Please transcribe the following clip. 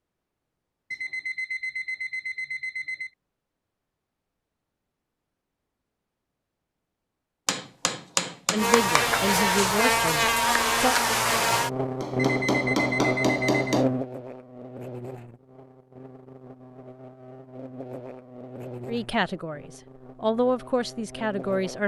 Three categories. Although, of course, these categories are